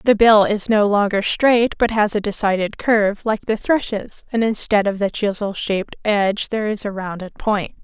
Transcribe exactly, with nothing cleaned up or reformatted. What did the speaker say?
The bill is no longer straight, but has a decided curve like the thrush's, and instead of the chisel-shaped edge, there is a rounded point.